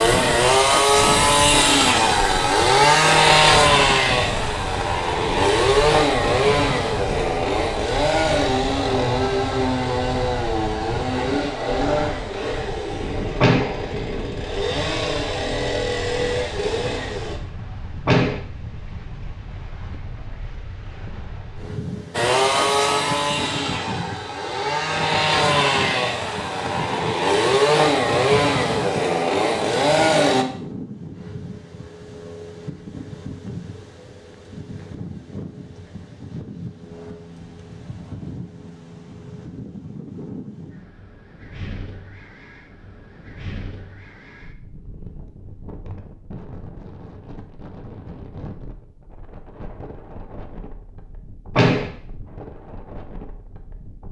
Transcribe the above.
(no speech)